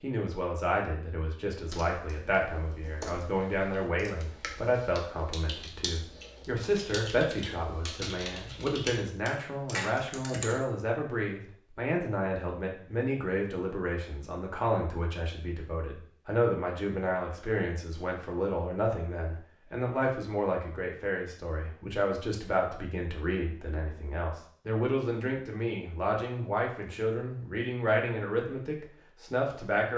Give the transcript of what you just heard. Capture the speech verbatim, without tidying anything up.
He knew as well as I did that it was just as likely at that time of year I was going down there whaling, but I felt complimented too. Your sister, Betsy Trotwood, said my aunt, would have been as natural and rational a girl as ever breathed. My aunt and I had held many grave deliberations on the calling to which I should be devoted. I know that my juvenile experiences went for little or nothing then, and that life was more like a great fairy story, which I was just about to begin to read, than anything else. Their wittles and drink to me, lodging, wife and children, reading, writing, and arithmetic, snuff, tobacco,